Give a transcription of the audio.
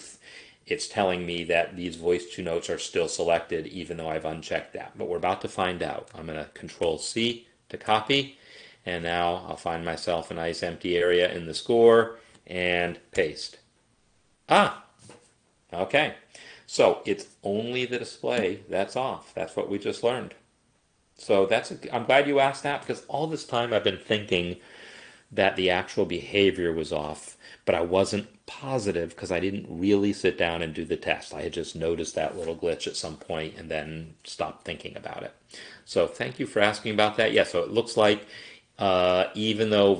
it's telling me that these voice to notes are still selected even though I've unchecked that. But we're about to find out. I'm going to Control-C to copy, and now I'll find myself a nice empty area in the score and paste. Okay. So it's only the display that's off. That's what we just learned. So I'm glad you asked that, because all this time I've been thinking that the actual behavior was off, but I wasn't positive because I didn't really sit down and do the test. I had just noticed that little glitch at some point and then stopped thinking about it. So thank you for asking about that. Yeah, so it looks like even though